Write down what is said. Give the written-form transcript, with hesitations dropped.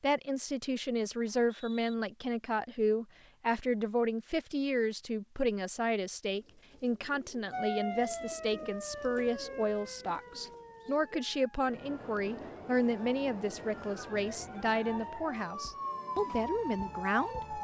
That institution is reserved for men like Kennicott who, after devoting 50 years to putting aside a stake, incontinently invest the stake in spurious oil stocks. Nor could she upon inquiry learn that many of this reckless race died in the poorhouse. "No bedroom in the ground?"